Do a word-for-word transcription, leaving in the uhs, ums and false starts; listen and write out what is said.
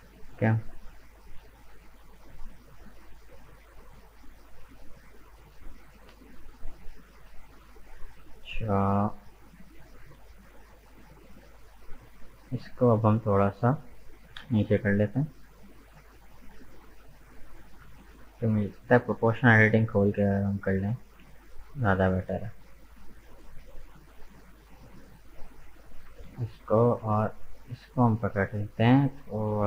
क्या अच्छा, इसको अब हम थोड़ा सा नीचे कर लेते हैं। तो मुझे लगता है प्रोपोर्शनल एडिटिंग खोल के हम कर लें, ज़्यादा बेटर है। इसको और इसको हम पकड़ लेते हैं और